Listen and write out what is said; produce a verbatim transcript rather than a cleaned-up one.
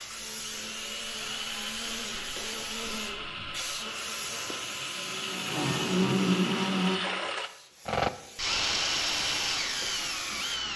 (no speech)